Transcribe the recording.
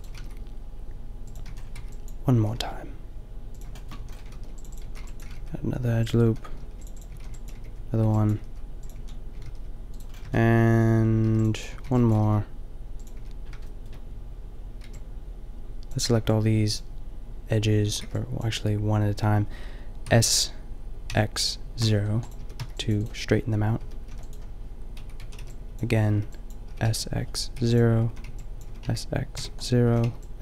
One more time. Another edge loop. Another one. And one more. Let's select all these edges, or actually one at a time. SX0 to straighten them out. Again, SX0, SX0,